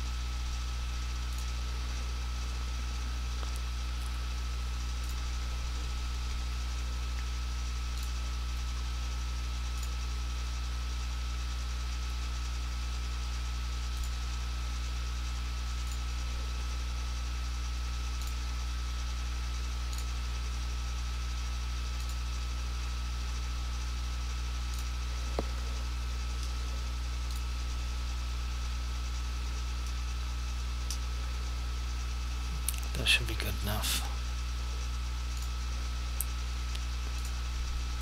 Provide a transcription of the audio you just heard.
That should be good enough.